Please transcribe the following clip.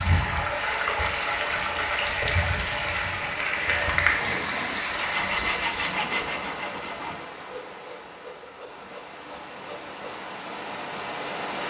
(no speech)